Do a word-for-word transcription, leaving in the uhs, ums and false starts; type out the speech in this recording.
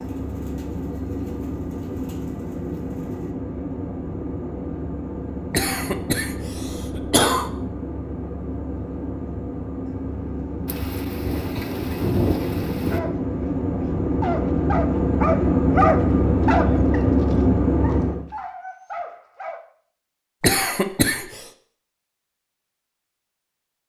(no speech)